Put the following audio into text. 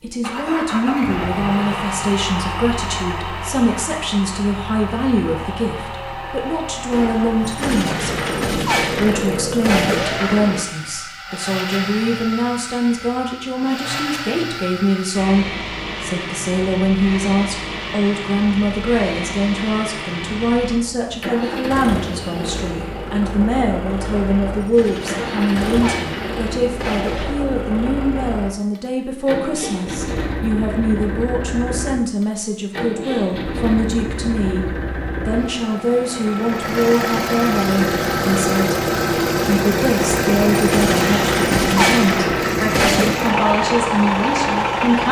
It is rare to mingle with our manifestations of gratitude, some exceptions to the high value of the gift, but not to dwell a long time on it, or to exclaim it with earnestness. The soldier who even now stands guard at your Majesty's gate gave me the song, said the sailor when he was asked. Old Grandmother Grey is going to ask them to ride in search of the little lamb that has gone astray, and the mayor will tell them of the wolves that come in the winter. But if by the peal of the noon bells on the day before Christmas you have neither brought nor sent a message of goodwill from the Duke to me, then shall those who want war have their way, he said. And with this the elder brother had to be content, acting with the and